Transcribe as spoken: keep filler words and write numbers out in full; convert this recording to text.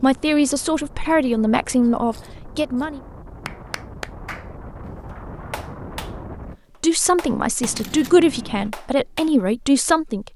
My theory is a sort of parody on the maxim of get money. Do something, my sister. Do good if you can. But at any rate, do something.